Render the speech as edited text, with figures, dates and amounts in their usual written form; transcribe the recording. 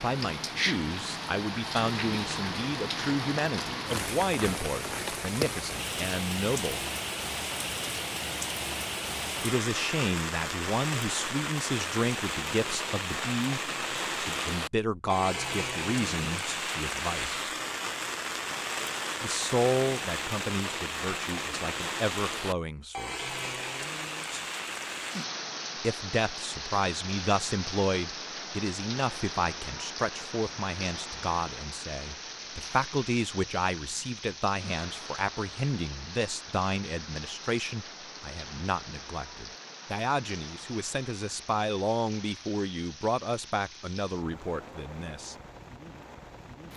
If I might choose, I would be found doing some deed of true humanity, of wide import, magnificent and noble. It is a shame that one who sweetens his drink with the gifts of the bee should embitter God's gift reasons with vice. The soul that accompanies with virtue is like an ever-flowing source. If death surprise me thus employed, it is enough if I can stretch forth my hands to God and say, the faculties which I received at thy hands for apprehending this thine administration I have not neglected. Diogenes, who was sent as a spy long before you, brought us back another report than this.